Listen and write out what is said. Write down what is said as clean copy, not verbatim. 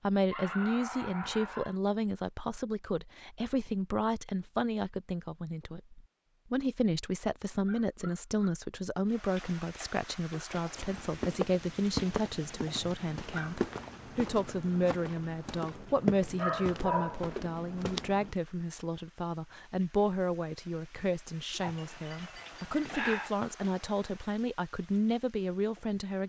I made it as newsy and cheerful and loving as I possibly could. Everything bright and funny I could think of went into it. When he finished, we sat for some minutes in a stillness which was only broken by the scratching of Lestrade's pencil as he gave the finishing touches to his shorthand account. "Who talks of murdering a mad dog? What mercy had you upon my poor darling when you dragged her from her slaughtered father and bore her away to your accursed and shameless harem? I couldn't forgive Florence, and I told her plainly I could never be a real friend to her